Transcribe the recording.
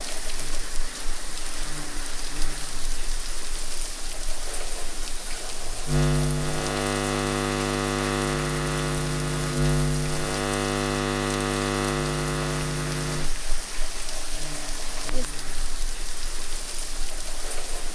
(no speech)